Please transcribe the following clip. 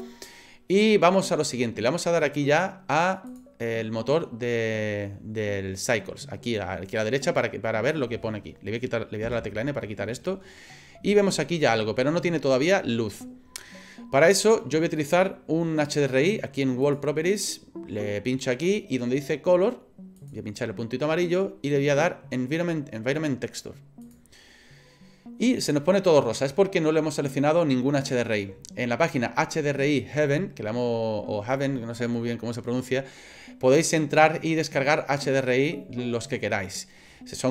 Y vamos a lo siguiente. Le vamos a dar aquí ya a el motor del Cycles. Aquí a la derecha para ver lo que pone aquí. Le voy a dar la tecla N para quitar esto. Y vemos aquí ya algo, pero no tiene todavía luz. Para eso yo voy a utilizar un HDRI aquí en Wall Properties. Le pincho aquí y donde dice Color, voy a pinchar el puntito amarillo y le voy a dar Environment Texture. Y se nos pone todo rosa, es porque no le hemos seleccionado ningún HDRI. En la página HDRI Heaven, que la llamo, o Heaven, que no sé muy bien cómo se pronuncia, podéis entrar y descargar HDRI los que queráis. Son